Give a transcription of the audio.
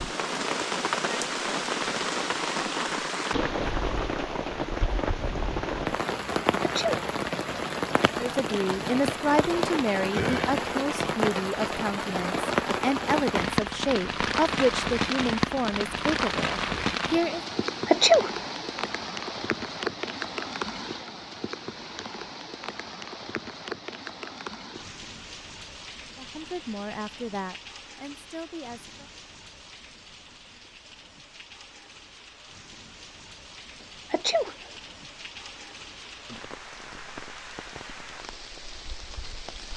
In ascribing to Mary the utmost beauty of countenance and elegance of shape of which the human form is capable. Here is Achoo! More after that, and still be as Achoo!